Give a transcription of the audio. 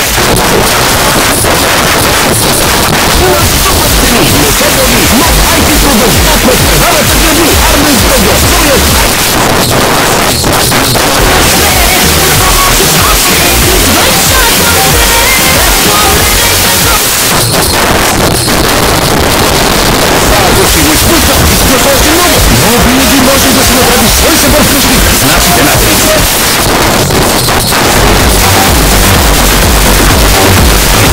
(no speech)